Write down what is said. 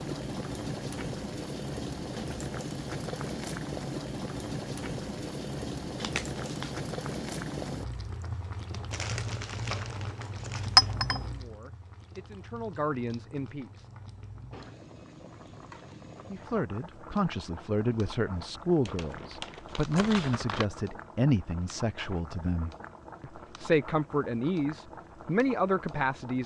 Its internal guardians in peace. He flirted, consciously flirted with certain schoolgirls, but never even suggested anything sexual to them. Say comfort and ease, many other capacities